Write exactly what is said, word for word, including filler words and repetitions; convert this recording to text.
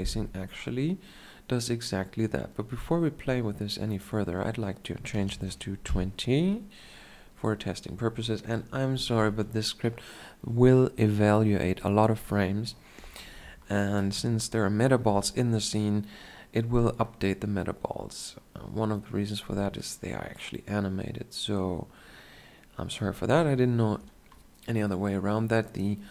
actually does exactly that. But before we play with this any further, I'd like to change this to twenty for testing purposes. And I'm sorry, but this script will evaluate a lot of frames, and since there are metaballs in the scene, it will update the metaballs. Uh, one of the reasons for that is they are actually animated, so I'm sorry for that. I didn't know any other way around that. The